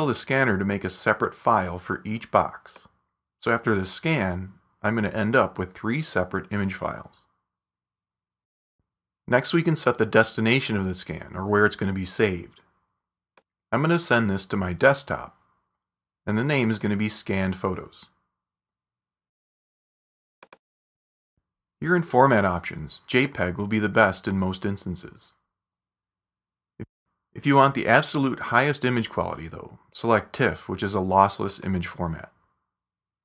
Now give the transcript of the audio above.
the scanner to make a separate file for each box. So after the scan, I'm going to end up with 3 separate image files. Next, we can set the destination of the scan, or where it's going to be saved. I'm going to send this to my desktop, and the name is going to be Scanned Photos. Here in Format Options, JPEG will be the best in most instances. If you want the absolute highest image quality though, select TIFF, which is a lossless image format.